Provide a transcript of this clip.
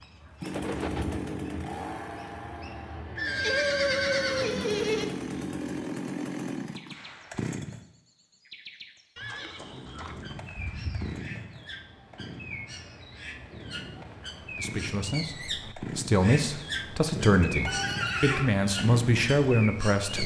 Speechlessness, stillness, taciturnity. Its commands must be shared with an oppressed